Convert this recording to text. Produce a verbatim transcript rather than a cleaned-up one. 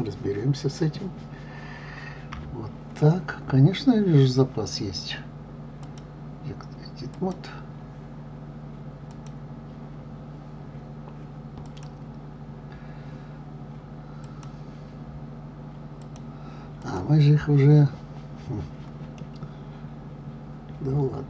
разберемся с этим. Вот так. Конечно, я вижу, запас есть. Вот. А мы же их уже... Да ладно.